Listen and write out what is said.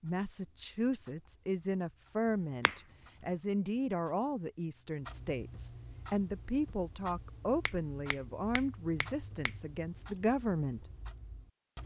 Massachusetts is in a ferment, as indeed are all the eastern states, and the people talk openly of armed resistance against the government.